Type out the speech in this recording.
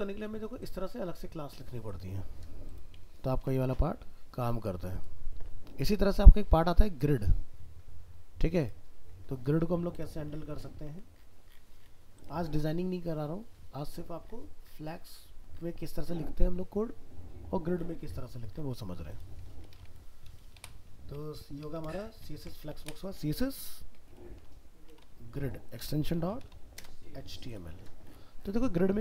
करने के लिए हमें देखो इस तरह से अलग से क्लास लिखनी पड़ती है, तो आपका ये वाला पार्ट काम करता है। इसी तरह से आपका एक पार्ट आता है ग्रिड, ठीक है। तो ग्रिड को हम लोग कैसे हैंडल कर सकते हैं, आज डिज़ाइनिंग नहीं करा रहा हूँ, आज सिर्फ आपको फ्लैक्स में किस तरह से लिखते हैं हम लोग कोड और ग्रिड में किस तरह से लिखते हैं वो समझ रहे हैं। तो ये होगा हमारा CSS फ्लैक्स बॉक्स का CSS ग्रिड एक्सटेंशन .html। तो देखो ग्रिड में